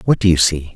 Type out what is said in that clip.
What do you see?